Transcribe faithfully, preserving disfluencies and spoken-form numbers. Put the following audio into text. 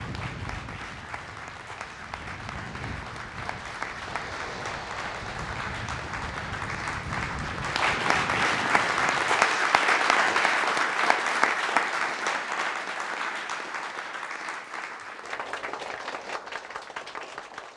(no speech)